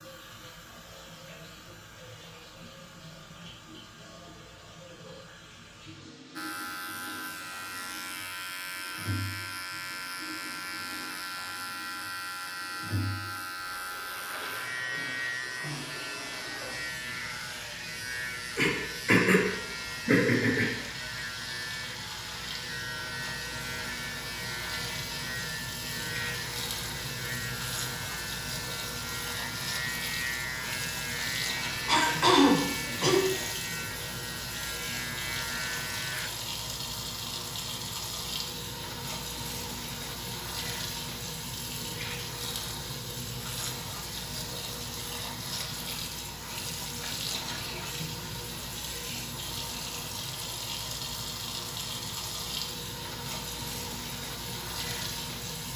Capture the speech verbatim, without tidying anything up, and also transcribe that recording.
(no speech)